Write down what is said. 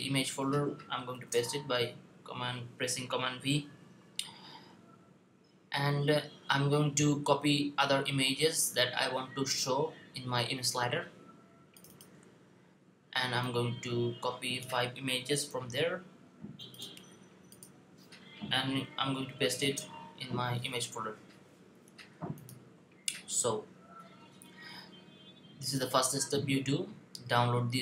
image folder. I'm going to paste it by pressing Command V, and I'm going to copy other images that I want to show in my image slider, and I'm going to copy 5 images from there, and I'm going to paste it in my image folder. So this is the first step you do: download the